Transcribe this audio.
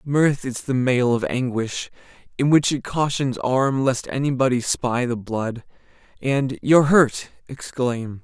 Mirth is the mail of anguish, in which it cautions arm lest anybody spy the blood, and "You're hurt!" exclaim.